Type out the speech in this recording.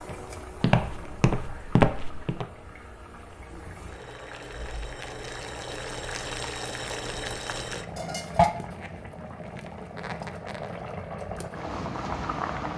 (no speech)